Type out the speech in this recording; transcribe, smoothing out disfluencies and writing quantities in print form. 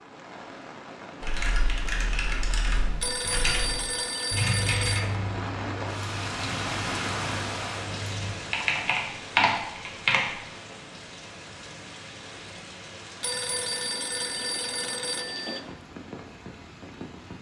(no speech)